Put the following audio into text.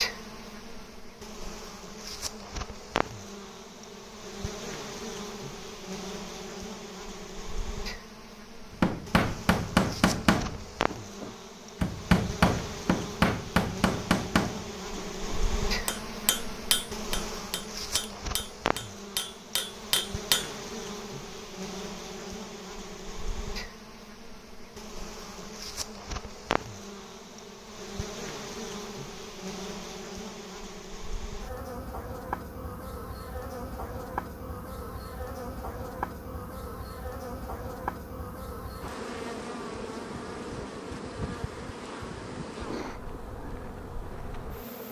(no speech)